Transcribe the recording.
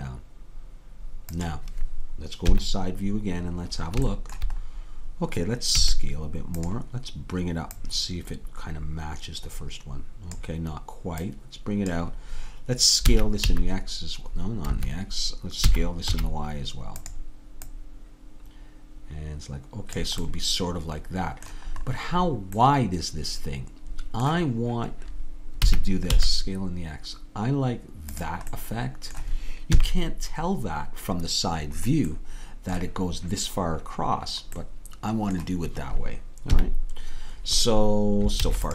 down. Now, let's go into side view again and let's have a look. Okay, let's scale a bit more. Let's bring it up and see if it kind of matches the first one. Okay, not quite. Let's bring it out. Let's scale this in the X as well. No, not in the X. Let's scale this in the Y as well. And it's like, okay, so it would be sort of like that. But how wide is this thing? I want to do this, scale in the X. I like that effect. You can't tell that from the side view that it goes this far across, but I want to do it that way. All right. So far